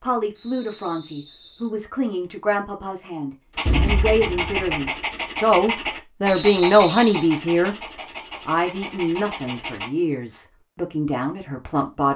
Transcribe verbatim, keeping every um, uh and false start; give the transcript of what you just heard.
Polly flew to Phronsie, who was clinging to Grandpapa's hand, and ravened bitterly. "So, there being no honey bees here, I've eaten nothing for years," looking down at her plump body.